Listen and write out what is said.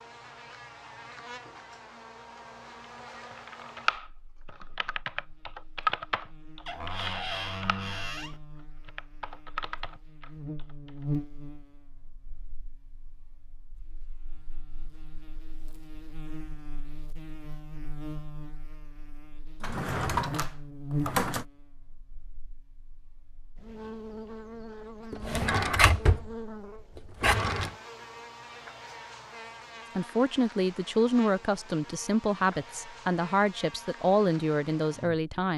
Unfortunately, the children were accustomed to simple habits and the hardships that all endured in those early times.